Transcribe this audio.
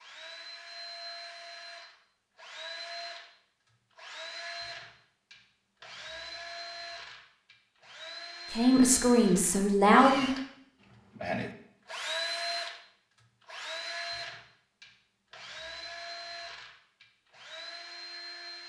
Came a scream so loud. Man,